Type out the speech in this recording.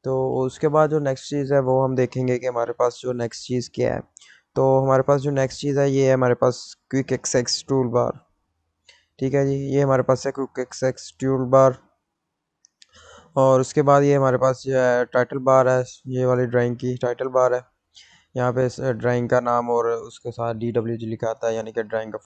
तो उसके बाद जो नेक्स्ट चीज़ है वो हम देखेंगे कि हमारे पास जो नेक्स्ट चीज़ क्या है। तो हमारे पास जो नेक्स्ट चीज़ है ये है हमारे पास क्विक एक्सेस टूल बार। ठीक है जी, ये हमारे पास है क्विक एक्सेस टूल बार। और उसके बाद ये हमारे पास जो है टाइटल बार है, ये वाली ड्राइंग की टाइटल बार है। यहाँ पे ड्राइंग का नाम और उसके साथ DWG लिखा आता है, यानी कि ड्राइंग का